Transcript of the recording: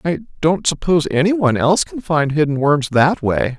I don't suppose anyone else can find hidden worms that way.